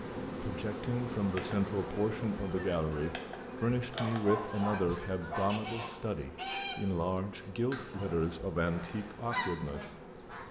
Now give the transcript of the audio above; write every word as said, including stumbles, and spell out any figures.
Projecting from the central portion of the gallery, furnished me with another hebdomadal study in large gilt letters of antique awkwardness.